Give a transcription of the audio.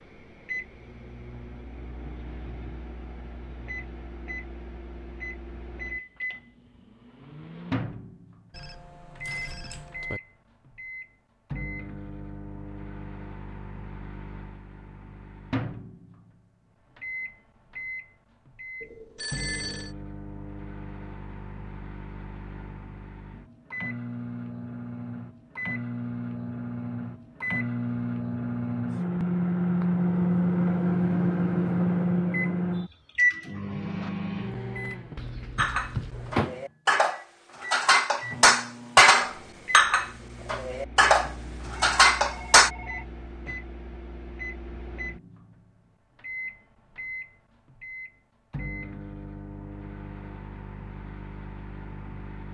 (no speech)